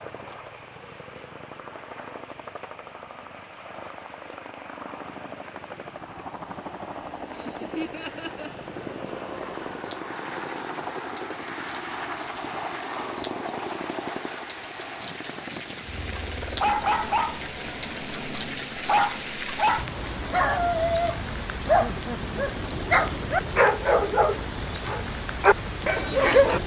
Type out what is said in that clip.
(no speech)